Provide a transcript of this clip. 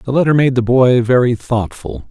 The letter made the boy very thoughtful.